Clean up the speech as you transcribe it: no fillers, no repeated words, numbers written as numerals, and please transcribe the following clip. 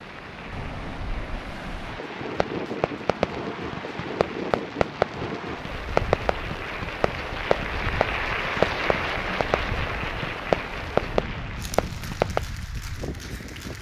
(no speech)